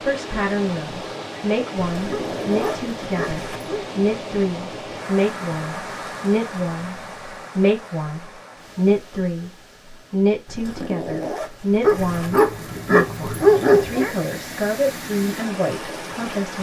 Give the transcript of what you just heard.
First pattern row. Make 1, knit 2 together, knit 3, make 1, knit 1, make 1, knit 3, knit 2 together, knit 1, make 1. 3 colors, scarlet, green, and white. Contrast